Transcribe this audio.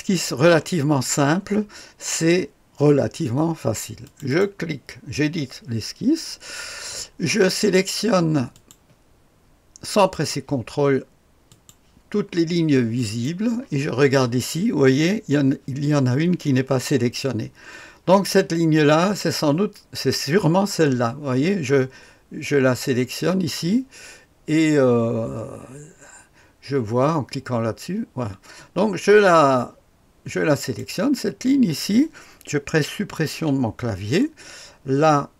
Ce qui est relativement simple, c'est relativement facile. Je clique, j'édite l'esquisse, je sélectionne sans presser CTRL toutes les lignes visibles et je regarde ici, vous voyez, il y en a une qui n'est pas sélectionnée. Donc cette ligne-là, c'est sûrement celle-là. Vous voyez, je la sélectionne ici et je vois en cliquant là-dessus. Voilà. Donc je la sélectionne, cette ligne ici, je presse suppression de mon clavier. Là,